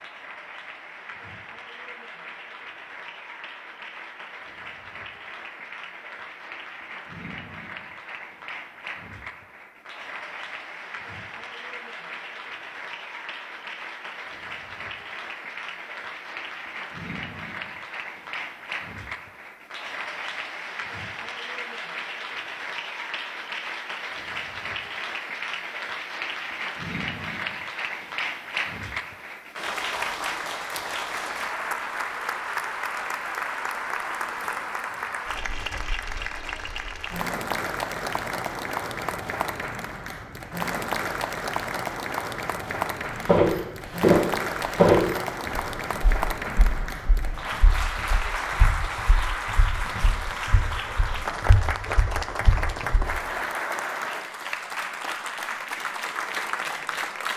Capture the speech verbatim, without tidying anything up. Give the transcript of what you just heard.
(no speech)